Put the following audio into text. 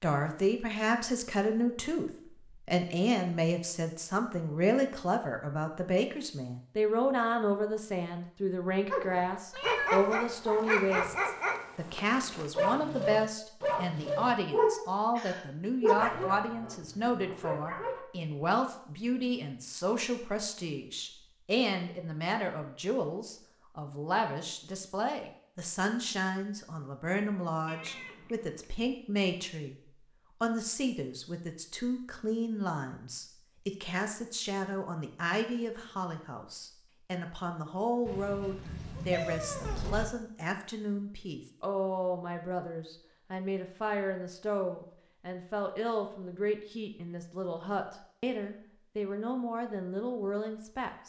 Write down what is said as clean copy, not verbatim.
Dorothy perhaps has cut a new tooth, and Anne may have said something really clever about the baker's man. They rode on over the sand, through the rank grass, over the stony wastes. The cast was one of the best, and the audience all that the New York audience is noted for in wealth, beauty, and social prestige, and in the matter of jewels of lavish display. The sun shines on Laburnum Lodge with its pink May tree, on the cedars with its 2 clean limes. It casts its shadow on the ivy of Holly House, and upon the whole road there rests the pleasant afternoon peace. Oh, my brothers, I made a fire in the stove, and fell ill from the great heat in this little hut. Later, they were no more than little whirling specks